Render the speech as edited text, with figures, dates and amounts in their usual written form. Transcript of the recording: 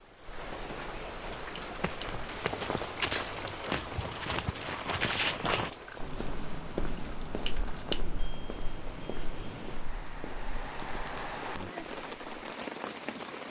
(no speech)